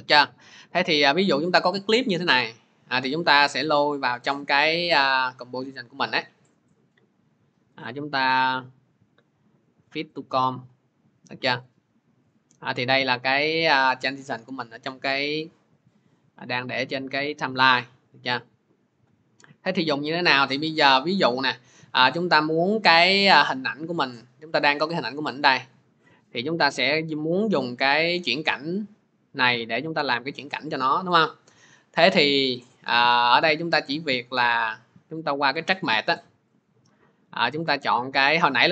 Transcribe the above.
Được chưa? Thế thì ví dụ chúng ta có cái clip như thế này thì chúng ta sẽ lôi vào trong cái composition của mình ấy. Chúng ta fit to com. Được chưa? Thì đây là cái transition của mình ở trong cái đang để trên cái timeline. Được chưa? Thế thì dùng như thế nào? Thì bây giờ ví dụ nè, chúng ta muốn cái hình ảnh của mình, chúng ta đang có cái hình ảnh của mình ở đây, thì chúng ta sẽ muốn dùng cái chuyển cảnh này để chúng ta làm cái chuyển cảnh cho nó, đúng không? Thế thì ở đây chúng ta chỉ việc là chúng ta qua cái track mate á, chúng ta chọn cái hồi nãy